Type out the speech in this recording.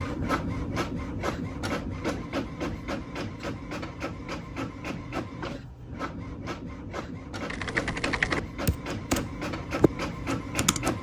(no speech)